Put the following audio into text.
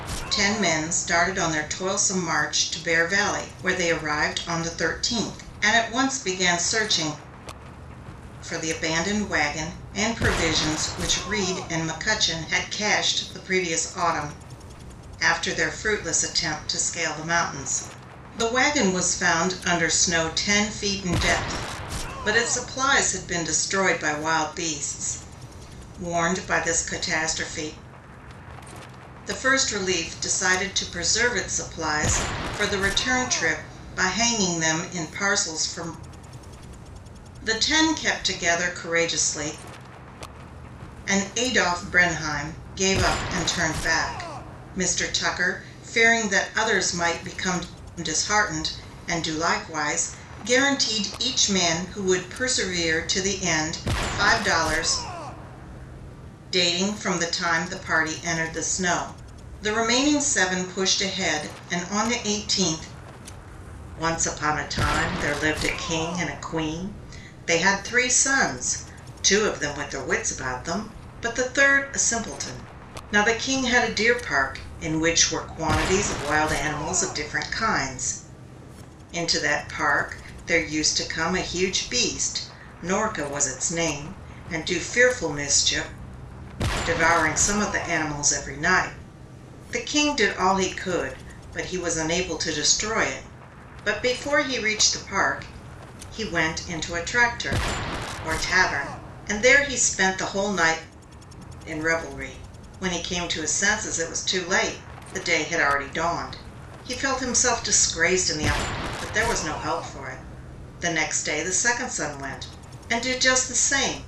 10 men started on their toilsome march to Bear Valley, where they arrived on the 13th, and at once began searching for the abandoned wagon and provisions which Reed and McCutcheon had cached the previous autumn after their fruitless attempt to scale the mountains. The wagon was found under snow 10 feet in depth, but its supplies had been destroyed by wild beasts. Warned by this catastrophe, the First Relief decided to preserve its supplies for the return trip by hanging them in parcels from. The 10 kept together courageously, and Adolf Brenheim gave up and turned back. Mr. Tucker, fearing that others might become disheartened and do likewise, guaranteed each man who would persevere to the end $5, dating from the time the party entered the snow. The remaining 7 pushed ahead, and on the 18th, once upon a time there lived a king and a queen. They had 3 sons, 2 of them with their wits about them, but the 3rd a simpleton. Now the king had a deer park in which were quantities of wild animals of different kinds. Into that park there used to come a huge beast, Norka was its name, and do fearful mischief, devouring some of the animals every night. The king did all he could, but he was unable to destroy it. But before he reached the park, he went into a traktor, or tavern, and there he spent the whole night in revelry. When he came to his senses, it was too late. The day had already dawned. He felt himself disgraced in the hour, but there was no help for it. The next day the 2nd son went, and did just the same.